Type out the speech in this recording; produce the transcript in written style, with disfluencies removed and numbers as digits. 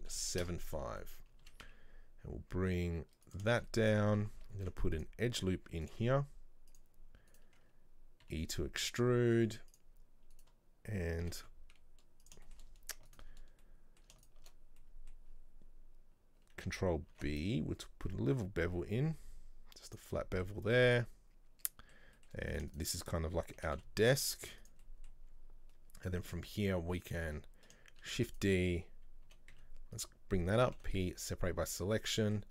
0.75. And we'll bring that down. I'm going to put an edge loop in here. E to extrude. And Control B, we'll put a little bevel in. Just a flat bevel there. And this is kind of like our desk. And then from here we can Shift D. Let's bring that up. P, separate by selection.